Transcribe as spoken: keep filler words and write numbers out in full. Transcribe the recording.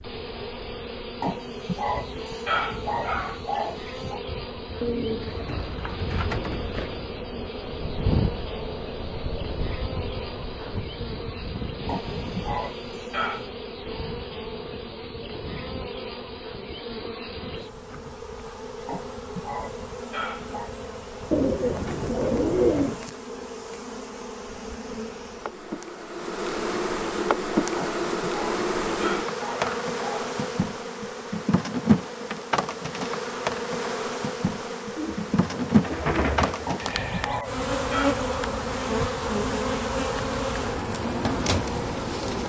(no speech)